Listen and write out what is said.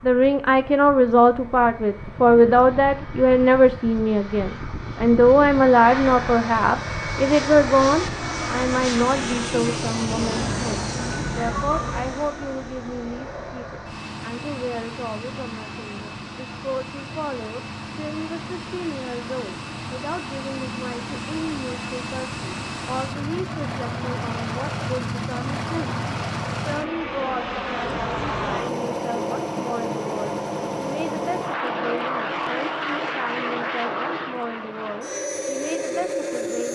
The ring I cannot resolve to part with, for without that you had never seen me again. And though I am alive now perhaps, if it were gone, I might not be so some moment hence. Therefore, I hope you will give me leave to keep it, and to wear it always on my finger. This poetry followed till he was 15 years old, without giving his mind to any useful pursuit, or the least reflection on what would become his good. Turning God once more in the world, he made the best of his way home, and time himself once more in the world, he made the best of his way